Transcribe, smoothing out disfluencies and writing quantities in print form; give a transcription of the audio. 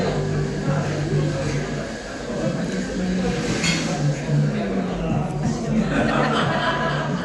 (no speech)